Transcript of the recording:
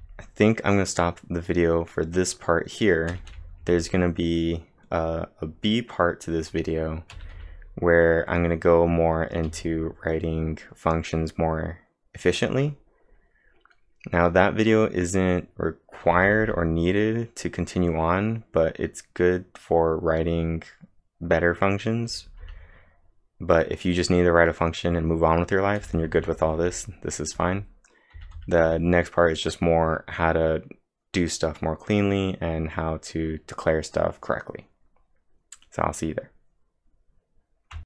I think I'm going to stop the video for this part here. There's going to be a B part to this video where I'm going to go more into writing functions more efficiently. Now that video isn't required or needed to continue on, but it's good for writing better functions. But if you just need to write a function and move on with your life, then you're good with all this. This is fine. The next part is just more how to do stuff more cleanly and how to declare stuff correctly. So I'll see you there.